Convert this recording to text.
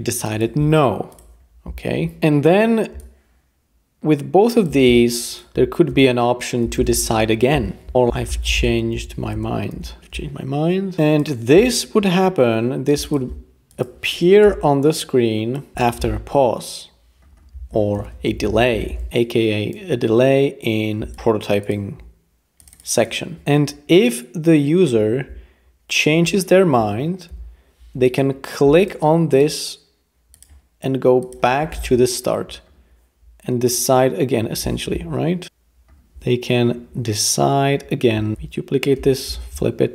decided no. Okay. And then with both of these, there could be an option to decide again, or I've changed my mind. And this would happen, this would appear on the screen after a pause or a delay, aka a delay in prototyping section. And if the user changes their mind, they can click on this and go back to the start and decide again, essentially, right? They can decide again. We duplicate this, flip it,